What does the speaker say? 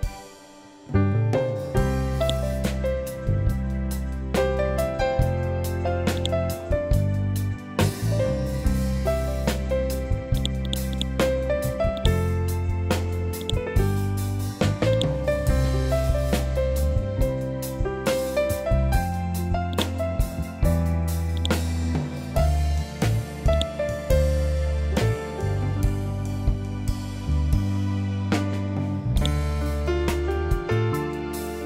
(no speech)